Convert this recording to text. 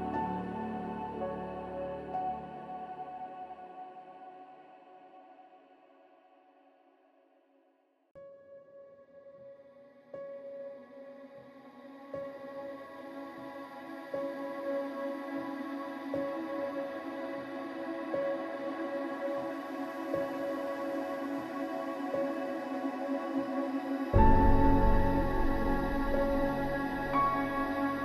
(no speech)